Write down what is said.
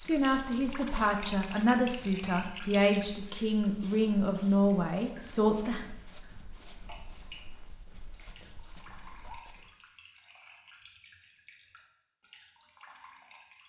Soon after his departure, another suitor, the aged King Ring of Norway, sought the...